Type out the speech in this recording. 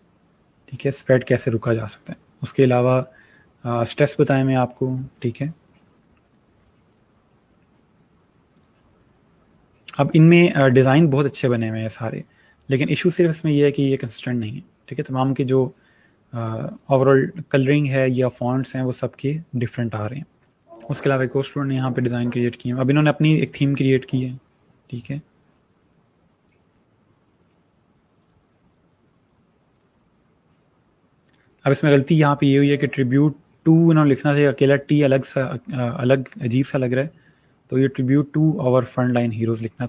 ठीक है, स्प्रेड कैसे रुका जा सकता है। उसके अलावा स्टेप्स बताए मैं आपको, ठीक है। अब इनमें डिज़ाइन बहुत अच्छे बने हुए हैं सारे, लेकिन इशू सिर्फ इसमें यह है कि ये कंसिस्टेंट नहीं है, ठीक है। तमाम के जो ओवरऑल कलरिंग है या फॉन्ट्स हैं वो सबके डिफरेंट आ रहे हैं। उसके अलावा एक और स्टूडेंट ने यहाँ पे डिज़ाइन क्रिएट किए हैं। अब इन्होंने अपनी एक थीम क्रिएट की है, ठीक है। अब इसमें गलती यहाँ पे ये हुई है कि ट्रिब्यूट टू इन्होंने लिखना था, अकेला टी अलग अजीब सा लग रहा है, तो ये tribute to our front line heroes लिखना